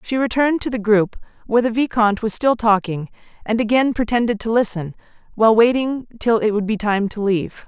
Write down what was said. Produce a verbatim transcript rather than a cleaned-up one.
She returned to the group, where the Vicomte was still talking, and again pretended to listen, while waiting till it would be time to leave.